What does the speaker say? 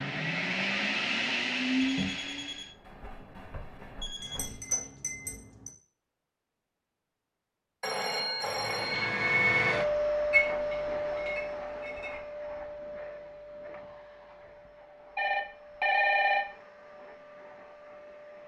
(no speech)